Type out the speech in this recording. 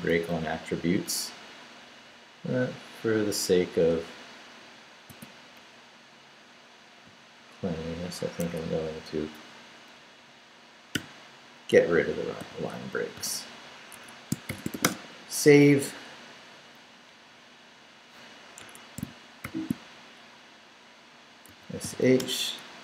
break on attributes. For the sake of cleanliness, I think I'm going to get rid of the line breaks. Save. SH.